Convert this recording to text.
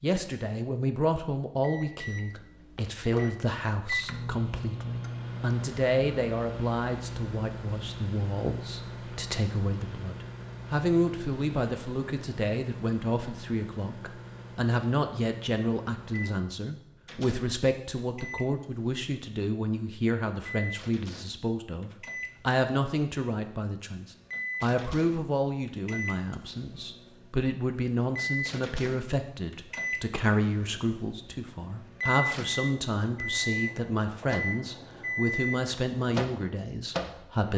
Yesterday, when we brought home all we killed, it filled the house completely. And today they are obliged to whitewash the walls to take away the blood. Having ruled fully by the felucca today that went off at 3 o'clock, and have not yet General Acton's answer, with respect to what the court would wish you to do when you hear how the French fleet is disposed of, I have nothing to write by the transit. I approve of all you do in my absence, but it would be nonsense and appear affected to carry your scruples too far. Have for some time perceived that my friends, with whom I spent my younger days, have been